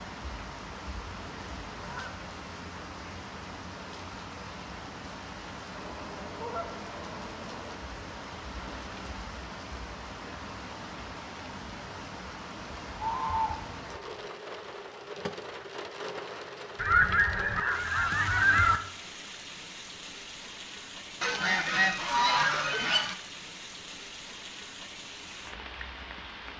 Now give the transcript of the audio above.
(no speech)